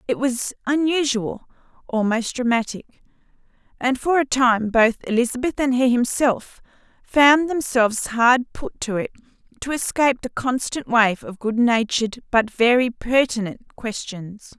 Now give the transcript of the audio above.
It was unusual, almost dramatic, and for a time both Elizabeth and he himself found themselves hard put to it to escape the constant wave of good-natured but very pertinent questions.